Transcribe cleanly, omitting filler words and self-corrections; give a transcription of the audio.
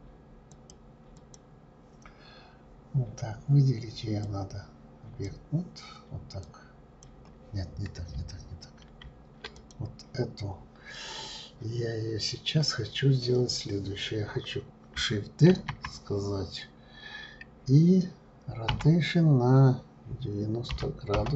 Вот так, выделить ее надо. Объект. Вот так. Нет, не так. Вот эту. Я ее сейчас хочу сделать следующее. Я хочу Shift-D сказать. И Rotation на 90 градусов.